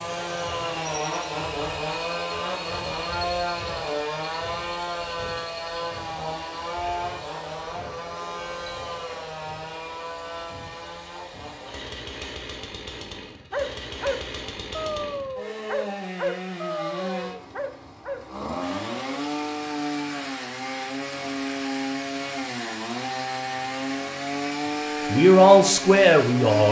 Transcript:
We're all square, we are.